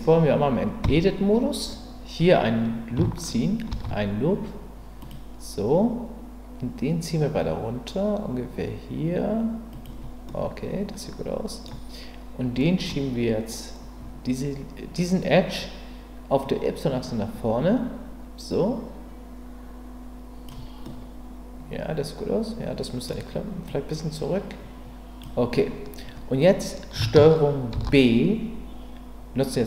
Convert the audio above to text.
Vorhin wir mal im Edit-Modus. Hier einen Loop ziehen. Einen Loop. So. Und den ziehen wir weiter runter. Ungefähr hier. Okay, das sieht gut aus. Und den schieben wir jetzt, diesen Edge, auf der Y-Achse nach vorne. So. Ja, das sieht gut aus. Ja, das müsste nicht klappen. Vielleicht ein bisschen zurück. Okay. Und jetzt Steuerung B. Nutzen